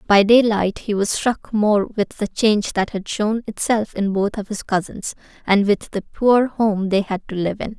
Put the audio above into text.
By daylight, he was struck more with the change that had shown itself in both of his cousins, and with the poor home they had to live in.